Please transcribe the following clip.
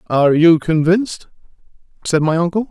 "Are you convinced?" said my uncle.